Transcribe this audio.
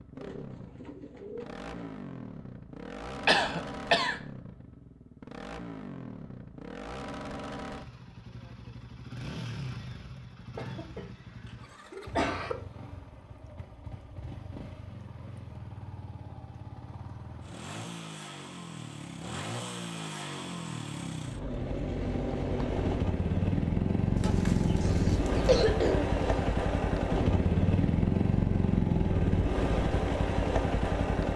(no speech)